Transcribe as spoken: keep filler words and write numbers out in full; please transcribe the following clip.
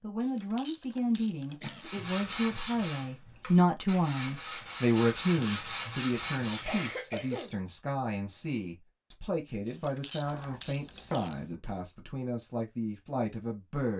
But when the drums began beating, it was to a parley, not to arms. They were attuned to the eternal peace of eastern sky and sea, placated by the sound of a faint sigh that passed between us like the flight of a bird.